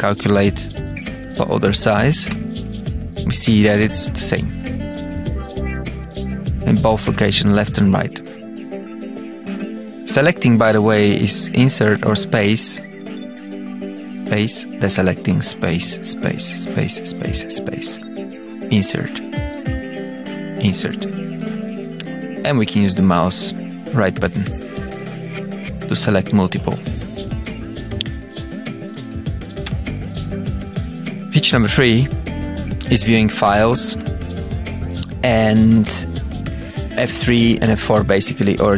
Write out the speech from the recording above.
calculate the other size, we see that it's the same in both locations, left and right. Selecting, by the way, is insert or space, deselecting, space, insert. And we can use the mouse right button to select multiple. Feature number 3 is viewing files, and F3 and F4 basically, or